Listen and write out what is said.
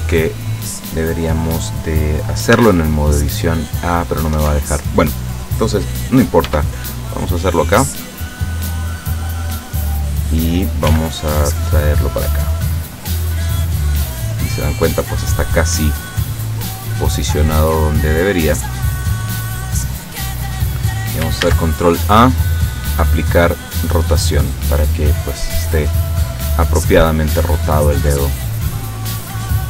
que deberíamos de hacerlo en el modo edición. Pero no me va a dejar. Bueno, entonces no importa, vamos a hacerlo acá y vamos a traerlo para acá. Y se dan cuenta, pues está casi posicionado donde debería. Y vamos a dar control A, aplicar rotación, para que pues esté apropiadamente rotado el dedo.